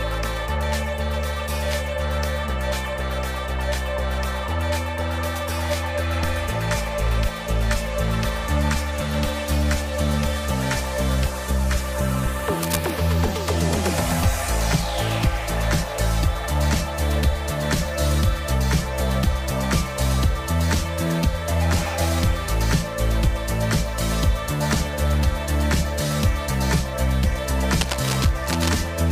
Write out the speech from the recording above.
(no speech)